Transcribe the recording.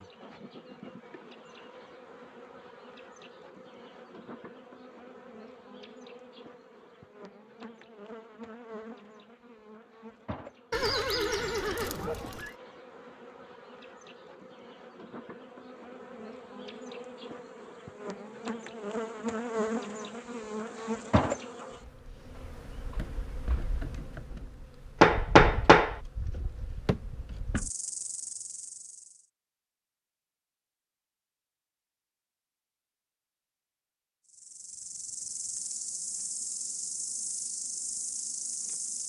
(no speech)